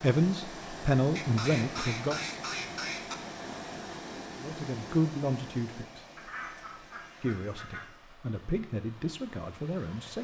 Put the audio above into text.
Evans, Pennell and Rennick have got to get a good longitude fix. Curiosity and a pig-headed disregard for their own safety.